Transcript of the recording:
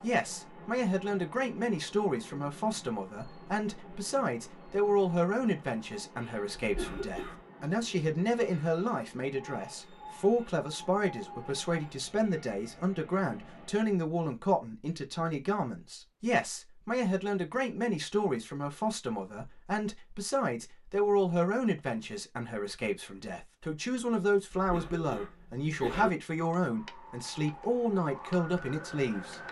Yes, Maya had learned a great many stories from her foster mother, and, besides, they were all her own adventures and her escapes from death. And as she had never in her life made a dress, 4 clever spiders were persuaded to spend the days underground, turning the wool and cotton into tiny garments. Yes, Maya had learned a great many stories from her foster mother, and, besides, they were all her own adventures and her escapes from death. So choose one of those flowers below, and you shall have it for your own, and sleep all night curled up in its leaves.